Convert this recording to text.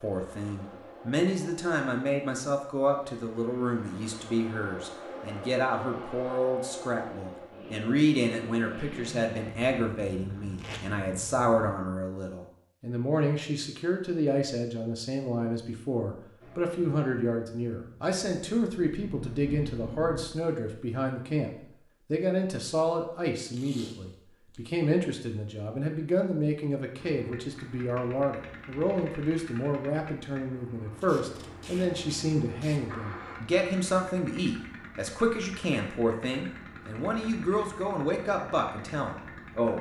Poor thing. Many's the time I made myself go up to the little room that used to be hers and get out her poor old scrapbook and read in it when her pictures had been aggravating me and I had soured on her a little. In the morning, she secured to the ice edge on the same line as before, but a few 100 yards nearer. I sent 2 or 3 people to dig into the hard snowdrift behind the camp. They got into solid ice immediately, became interested in the job, and had begun the making of a cave which is to be our larder. The rolling produced a more rapid turning movement at first, and then she seemed to hang again. Get him something to eat, as quick as you can, poor thing. And one of you girls go and wake up Buck and tell him. Oh,